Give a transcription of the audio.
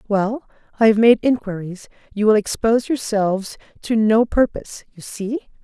Well, I have made inquiries. You will expose yourselves to no purpose, you see?